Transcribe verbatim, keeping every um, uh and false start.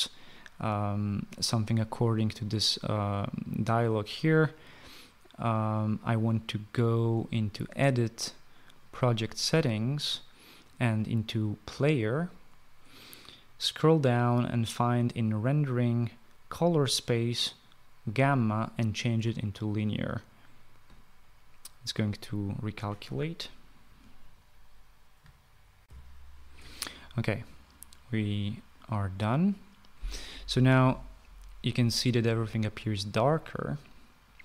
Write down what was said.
um, something according to this uh, dialog here. Um, I want to go into Edit, Project Settings, and into Player. Scroll down and find in Rendering, Color Space, Gamma, and change it into Linear. It's going to recalculate. Okay, we are done. So now you can see that everything appears darker.